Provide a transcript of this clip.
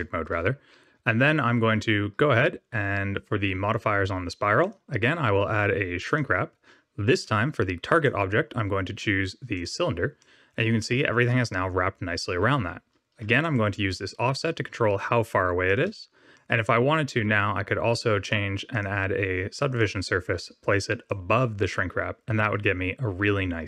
mode rather. And then I'm going to go ahead and for the modifiers on the spiral, again, I will add a shrink wrap. This time for the target object, I'm going to choose the cylinder, and you can see everything is now wrapped nicely around that. Again, I'm going to use this offset to control how far away it is. And if I wanted to now, I could also change and add a subdivision surface, place it above the shrink wrap, and that would give me a really nice